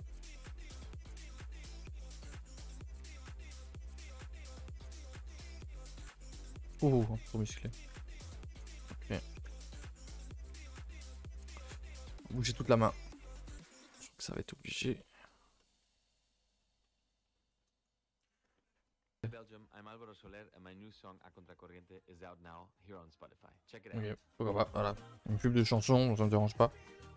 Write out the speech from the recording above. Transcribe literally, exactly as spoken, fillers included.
Uh, trop musclé. Ok. Bouger toute la main. Je crois que ça va être obligé. Belgium, I'm Álvaro Soler and my new song A Contracorriente is out now here on Spotify. Check it out. Ok, pourquoi pas, voilà. Une pub de chanson, ça me dérange pas.